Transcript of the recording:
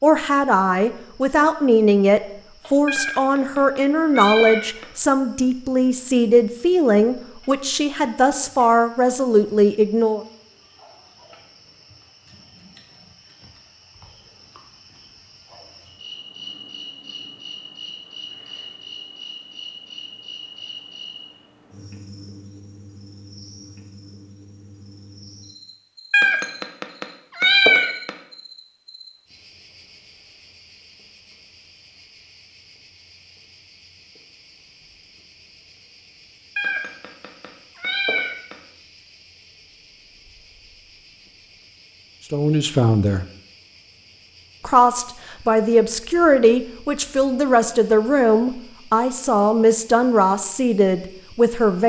Or had I, without meaning it, forced on her inner knowledge some deeply seated feeling which she had thus far resolutely ignored? Stone is found there. Crossed by the obscurity which filled the rest of the room, I saw Miss Dunross seated, with her